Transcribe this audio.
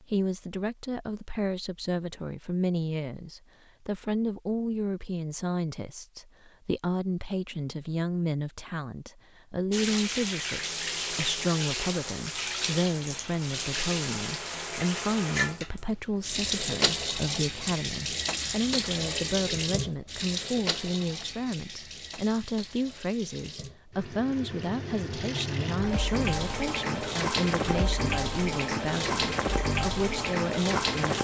He was the director of the Paris Observatory for many years, the friend of all European scientists, the ardent patron of young men of talent, a leading physicist, a strong Republican, though the friend of Napoleon, and finally the perpetual secretary of the Academy. An emigre of the Bourbon Regiment comes forward with a new experiment, and after a few phrases affirms without hesitation that I am surely a Frenchman, and indignation by the evils about him, of which there were enough in the